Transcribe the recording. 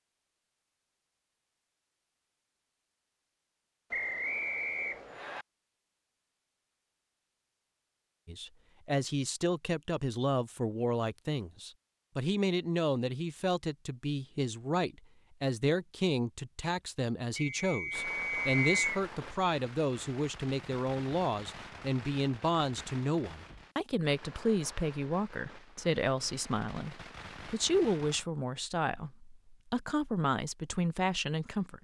as he still kept up his love for warlike things. But he made it known that he felt it to be his right as their king to tax them as he chose, and this hurt the pride of those who wished to make their own laws and be in bonds to no one. "I can make to please Peggy Walker," said Elsie, smiling, "but you will wish for more style, a compromise between fashion and comfort."